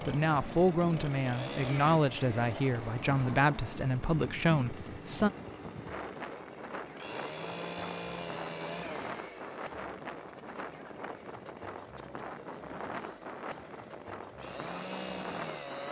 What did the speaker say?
but now full grown to man, acknowledged as I hear by John the Baptist and in public shown, Son.